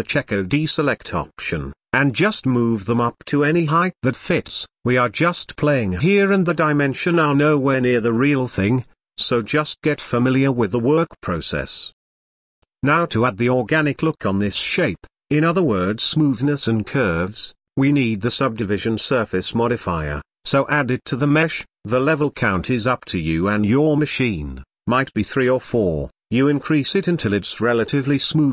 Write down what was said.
check O deselect option, and just move them up to any height that fits. We are just playing here and the dimension are nowhere near the real thing, so just get familiar with the work process. Now to add the organic look on this shape, in other words smoothness and curves, we need the subdivision surface modifier, so add it to the mesh. The level count is up to you and your machine, might be 3 or 4, you increase it until it's relatively smooth.